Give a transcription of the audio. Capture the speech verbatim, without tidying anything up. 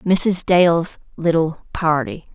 Missus Dale's little party.